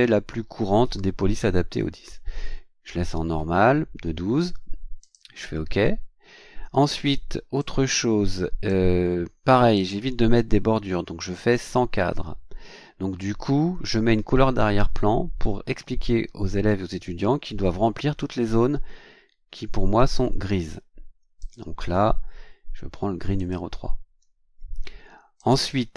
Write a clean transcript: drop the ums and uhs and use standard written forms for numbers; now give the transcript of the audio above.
la plus courante des polices adaptées au 10. Je laisse en normal de 12. Je fais OK. Ensuite, autre chose, pareil, j'évite de mettre des bordures, donc je fais sans cadre. Donc du coup, je mets une couleur d'arrière-plan pour expliquer aux élèves et aux étudiants qu'ils doivent remplir toutes les zones qui pour moi sont grises. Donc là, je prends le gris numéro 3. Ensuite,